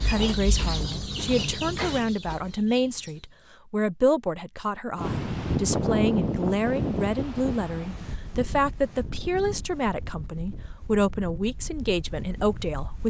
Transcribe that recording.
Cutting Grace Harlow, she had turned her roundabout onto Main Street, where a billboard had caught her eye, displaying in glaring red and blue lettering the fact that the Peerless Dramatic Company would open a week's engagement in Oakdale with